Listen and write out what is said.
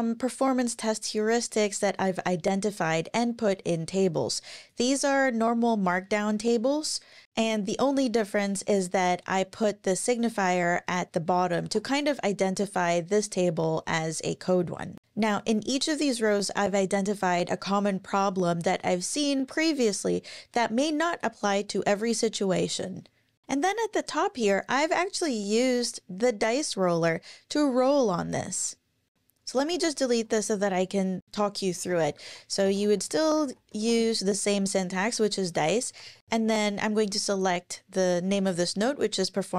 performance test heuristics that I've identified and put in tables. These are normal Markdown tables, and the only difference is that I put the signifier at the bottom to kind of identify this table as a code one. Now, in each of these rows, I've identified a common problem that I've seen previously that may not apply to every situation. And then at the top here, I've actually used the dice roller to roll on this. So let me just delete this so that I can talk you through it. So you would still use the same syntax, which is dice. And then I'm going to select the name of this note, which is performance